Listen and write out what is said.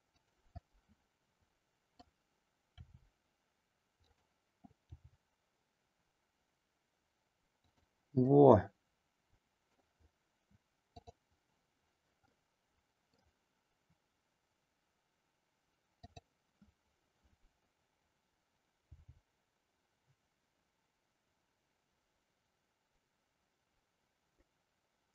Во.